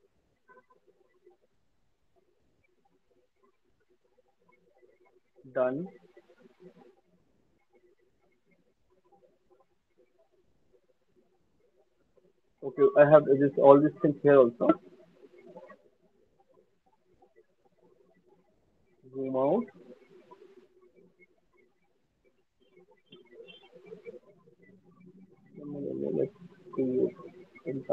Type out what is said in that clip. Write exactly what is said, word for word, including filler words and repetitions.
Done. Okay, I have this all these things here also. Zoom out. Let's create